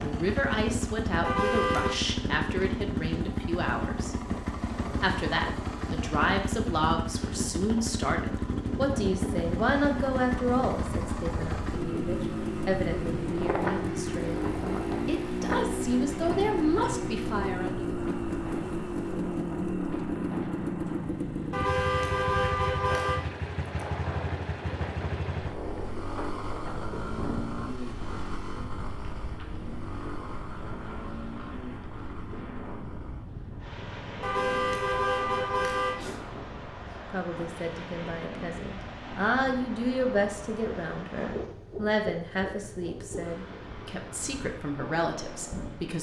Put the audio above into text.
River ice went out with a rush after it had rained a few hours. After that, the drives of logs were soon started. What do you say? Why not go after all? Said Stephen Arcadievich, evidently weary, strained by thought. It does seem as though there must be fire under the river. Probably said to him by a peasant. Ah, you do your best to get round her. Levin, half asleep, said, kept secret from her relatives, because